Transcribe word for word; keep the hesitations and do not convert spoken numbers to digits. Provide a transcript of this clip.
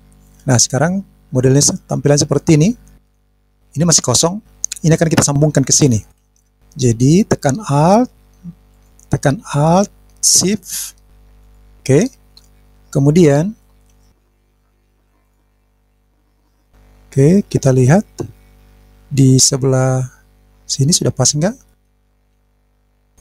Nah, sekarang modelnya tampilan seperti ini. Ini masih kosong. Ini akan kita sambungkan ke sini. Jadi tekan Alt, tekan Alt, Shift. Oke. Kemudian Oke, kita lihat di sebelah sini sudah pas enggak?